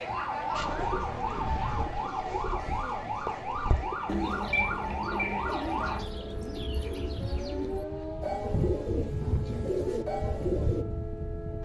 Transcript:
(no speech)